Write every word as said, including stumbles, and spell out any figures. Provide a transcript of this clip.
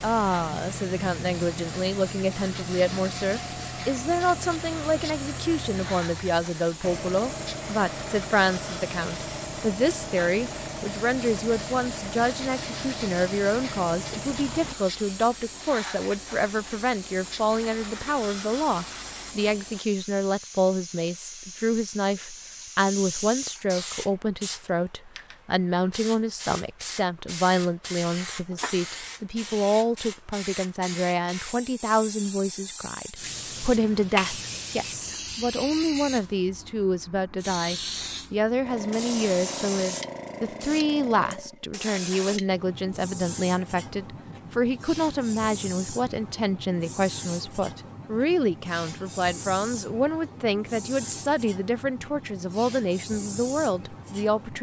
Ah, said the Count negligently, looking attentively at Morcerf, "is there not something like an execution upon the Piazza del Popolo?" "But," said Franz to the count, "with this theory, which renders you at once judge and executioner of your own cause, it would be difficult to adopt a course that would forever prevent your falling under the power of the law." The executioner let fall his mace, drew his knife, and with one stroke opened his throat, and mounting on his stomach, stamped violently on it with his feet. The people all took part against Andrea, and twenty thousand voices cried, "Put him to death!" Yes, but only one of these two is about to die, the other has many years to live. "The three last," returned he, with negligence evidently unaffected, for he could not imagine with what intention the question was put. "Really, count," replied Franz, "one would think that you had studied the different tortures of all the nations of the world. The opportunity